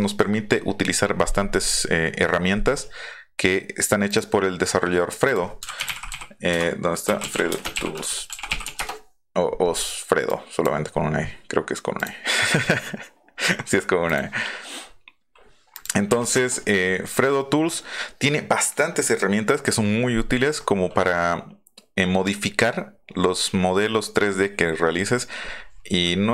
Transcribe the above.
nos permite utilizar bastantes herramientas que están hechas por el desarrollador Fredo. ¿Dónde está? Fredo Tools. O Fredo, solamente con una E. Creo que es con una E. Sí, es con una E. Entonces, Fredo Tools tiene bastantes herramientas que son muy útiles como para modificar los modelos 3D que realices. Y no